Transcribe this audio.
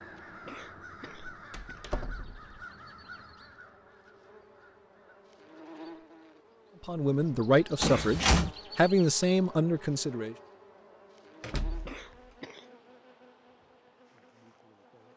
Upon women the right of suffrage, having the same under consideration